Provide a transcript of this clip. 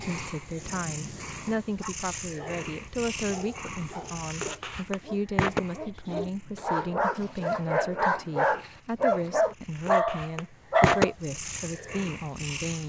things take their time. Nothing could be properly ready till the third week would enter on, and for a few days they must be planning, proceeding, and hoping in uncertainty, at the risk, in her opinion, the great risk of its being all in vain.